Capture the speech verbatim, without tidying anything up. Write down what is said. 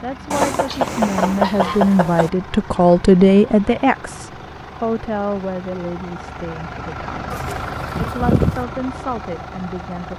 That's why Patisnena has been invited to call today at the X hotel where the lady is staying for the time. Islami felt insulted and began to